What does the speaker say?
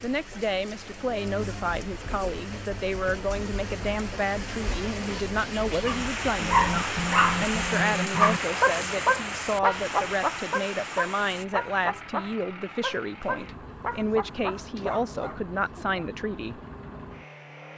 The next day Mr. Clay notified his colleagues that they were going to make a damned bad treaty, and he did not know whether he would sign it or not. And Mr. Adams also said that he saw that the rest had made up their minds at last to yield the fishery point, in which case he also could not sign the treaty.